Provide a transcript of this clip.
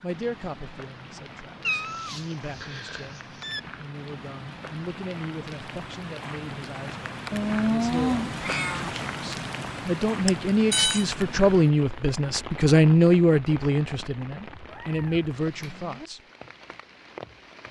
"My dear Copperfield," said Travis, leaning back in his chair when they were gone, and looking at me with an affection that made his eyes red. "I don't make any excuse for troubling you with business, because I know you are deeply interested in it, and it may divert your thoughts.